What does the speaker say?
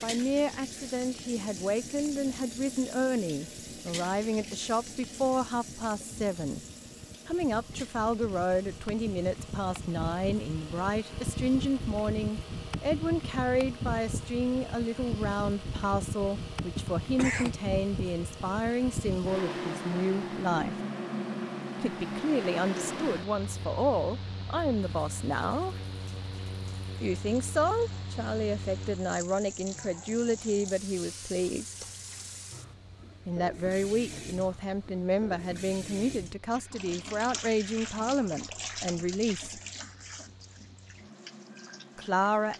By mere accident, he had wakened and had risen early, arriving at the shop before 7:30. Coming up Trafalgar Road at 20 minutes past 9 in the bright, astringent morning, Edwin carried by a string a little round parcel which for him contained the inspiring symbol of his new life. It be clearly understood once for all, I am the boss now. You think so? Charlie affected an ironic incredulity, but he was pleased. In that very week, the Northampton member had been committed to custody for outraging Parliament and released. Clara